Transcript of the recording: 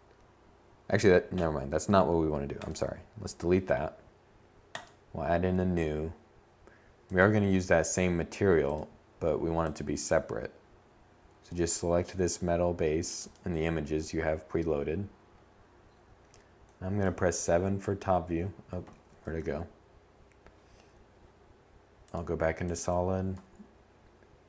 Actually, never mind. That's not what we want to do. I'm sorry. Let's delete that. We'll add in a new. We are going to use that same material, but we want it to be separate. So just select this metal base in the images you have preloaded. I'm going to press 7 for top view. Oh, where'd it go? I'll go back into solid.